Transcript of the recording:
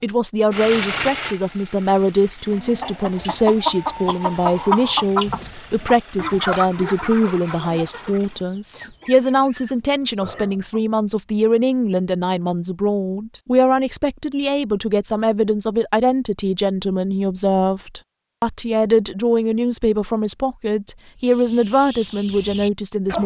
It was the outrageous practice of Mr. Meredith to insist upon his associates calling him by his initials, a practice which had earned disapproval in the highest quarters. He has announced his intention of spending 3 months of the year in England and 9 months abroad. We are unexpectedly able to get some evidence of identity, gentlemen, he observed. But, he added, drawing a newspaper from his pocket, here is an advertisement which I noticed in this